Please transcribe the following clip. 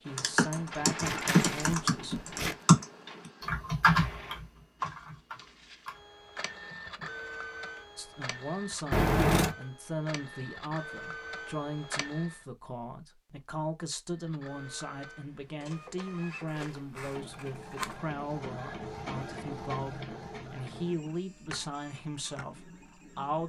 He's signed back on inches. On one side and then on the other, trying to move the card. Mikalka stood on one side and began dealing random blows with the crowd out of the ball, and he leaped beside himself, out